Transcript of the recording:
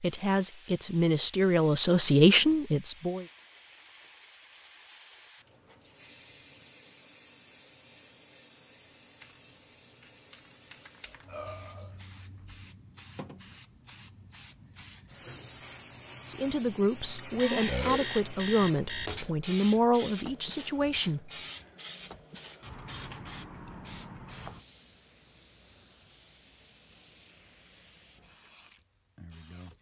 It has its ministerial association, its board. Into the groups with an adequate allurement, pointing the moral of each situation. There we go.